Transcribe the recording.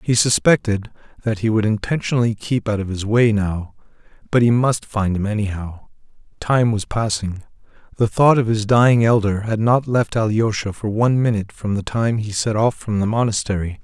He suspected that he would intentionally keep out of his way now, but he must find him anyhow. Time was passing. The thought of his dying elder had not left Alyosha for 1 minute from the time he set off from the monastery